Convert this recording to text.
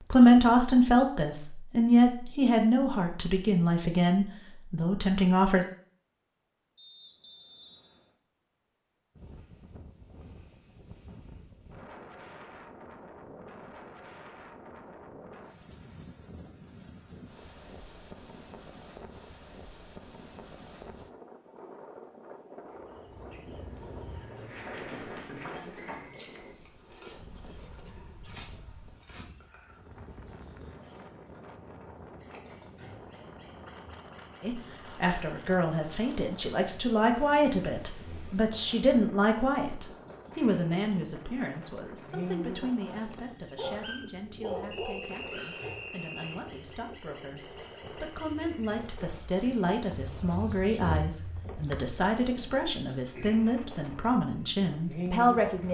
Clement Austin felt this, and yet he had no heart to begin life again, though tempting offers after a girl has fainted, she likes to lie quiet a bit. But she didn't lie quiet. He was a man whose appearance was something between the aspect of a shabby, genteel, half-pay captain and an unlucky stockbroker. But Clement liked the steady light of his small gray eyes and the decided expression of his thin lips and prominent chin. Pell recognition.